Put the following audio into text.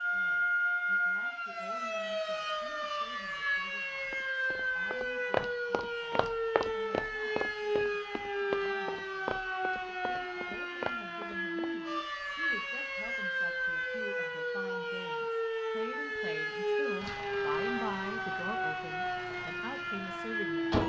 Well, at last the old man said he would show him the treasure house where all his luck came from, and at that he went as quick as a worm after it. But since the old man had given him leave, he would just help himself to a few of the fine things, played and played until by and by the door opened, and out came the serving man.